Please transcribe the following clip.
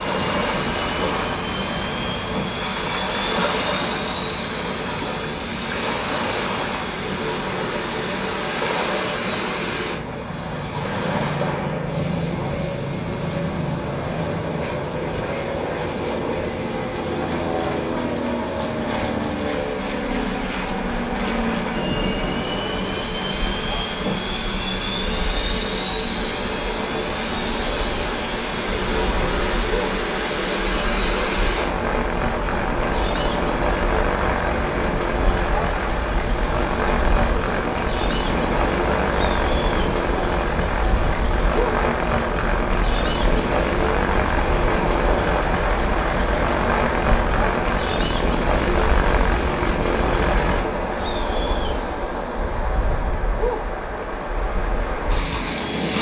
(no speech)